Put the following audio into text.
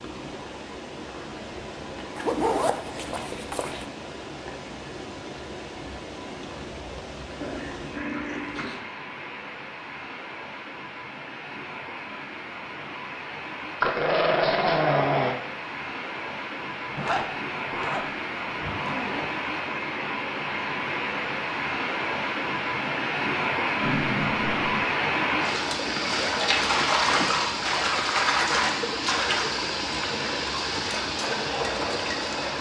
(no speech)